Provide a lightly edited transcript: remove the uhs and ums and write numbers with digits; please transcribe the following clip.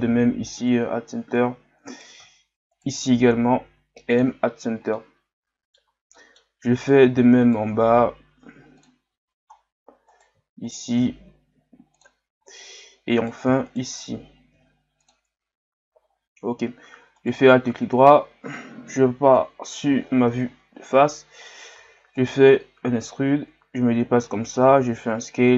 De même ici Add Center. Ici également M Add Center. Je fais de même en bas. Ici. Et enfin ici. Ok. Je fais Alt clic droit. Je pars sur ma vue de face. Je fais un extrude. Je me dépasse comme ça. Je fais un scale.